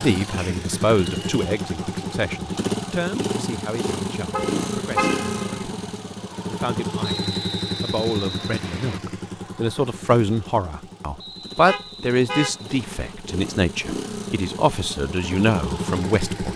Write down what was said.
Steve, having disposed of 2 eggs in quick succession, turned to see how he did jump, progressing. He found him eyeing a bowl of bread and milk with a sort of frozen horror. But there is this defect in its nature. It is officered, as you know, from West Point.